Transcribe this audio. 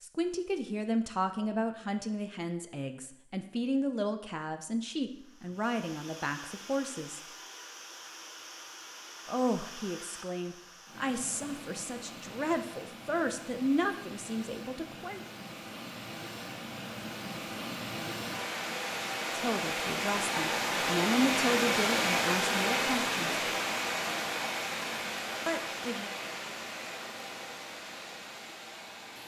Squinty could hear them talking about hunting the hens' eggs and feeding the little calves and sheep and riding on the backs of horses. "Oh," he exclaimed, "I suffer such dreadful thirst that nothing seems able to quench." Tilda to address them, and then when Matilda did it and asked no questions.